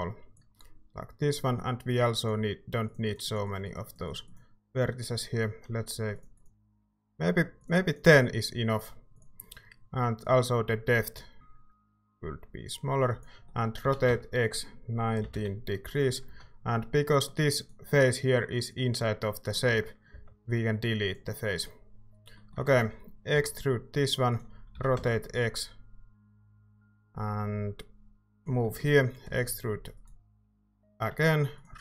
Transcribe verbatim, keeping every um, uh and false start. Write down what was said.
like this one, and we also need don't need so many of those vertices here. Let's say maybe maybe ten is enough, and also the depth could be smaller, and rotate X nineteen degrees. And because this face here is inside of the shape, we can delete the face. Okay, extrude this one, rotate X, and move here, extrude again,